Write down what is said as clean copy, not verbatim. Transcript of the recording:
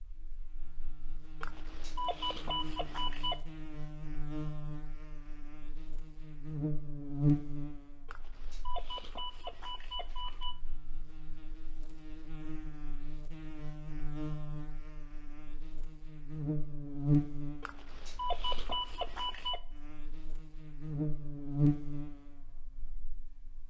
(no speech)